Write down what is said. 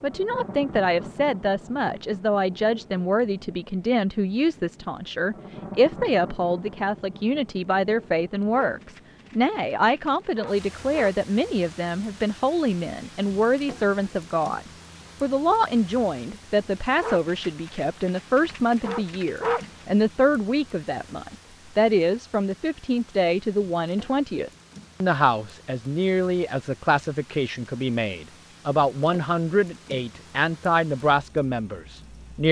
But do not think that I have said thus much, as though I judge them worthy to be condemned who use this tonsure, if they uphold the Catholic unity by their faith and works. Nay, I confidently declare that many of them have been holy men and worthy servants of God. For the law enjoined that the Passover should be kept in the first month of the year, and the 3rd week of that month, that is, from the 15th day to the 21st. In the house, as nearly as the classification could be made, about 108 anti-Nebraska members,